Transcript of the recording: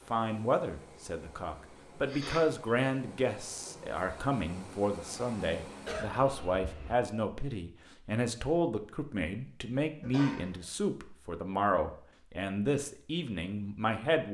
"Fine weather," said the cock, "but because grand guests are coming for the Sunday, the housewife has no pity, and has told the cookmaid to make me into soup for the morrow, and this evening my head